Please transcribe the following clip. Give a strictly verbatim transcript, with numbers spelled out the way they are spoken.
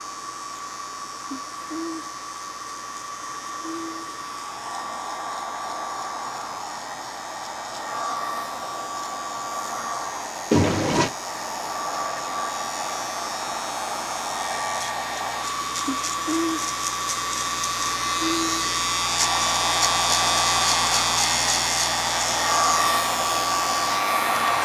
(no speech)